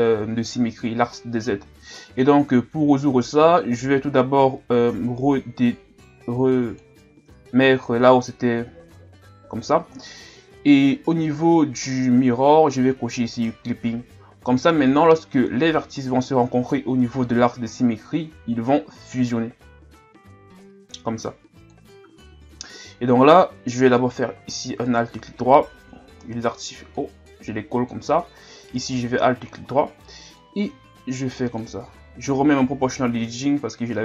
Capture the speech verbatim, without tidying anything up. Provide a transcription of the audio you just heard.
euh, de symétrie, l'axe des Z. Et donc euh, pour résoudre ça, je vais tout d'abord euh, remettre là où c'était comme ça. Et au niveau du mirror, je vais cocher ici clipping. Comme ça, maintenant, lorsque les vertices vont se rencontrer au niveau de l'axe de symétrie, ils vont fusionner. Comme ça. Et donc là, je vais d'abord faire ici un alt clic droit. Et les artifices, oh, je les colle comme ça. Ici, je vais alt clic droit. Et je fais comme ça. Je remets mon proportional edging parce que je l'avais